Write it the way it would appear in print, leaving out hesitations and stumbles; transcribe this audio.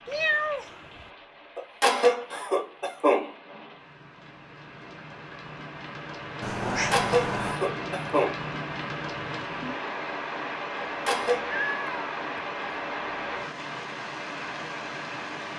(no speech)